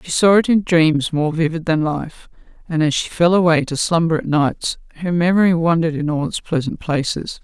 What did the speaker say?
She saw it in dreams more vivid than life, and as she fell away to slumber at nights, her memory wandered in all its pleasant places.